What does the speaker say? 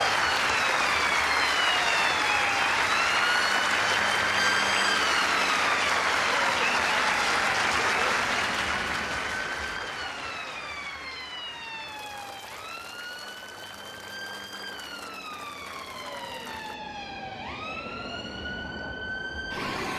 (no speech)